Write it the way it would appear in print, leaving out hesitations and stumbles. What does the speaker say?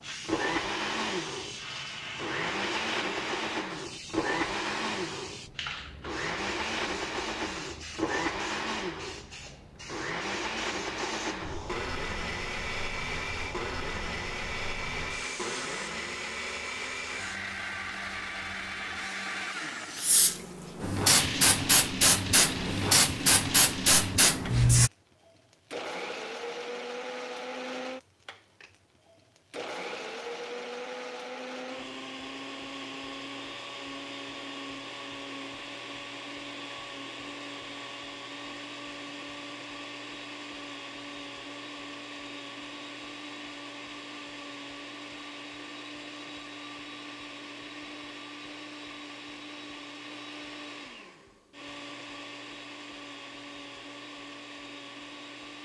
(no speech)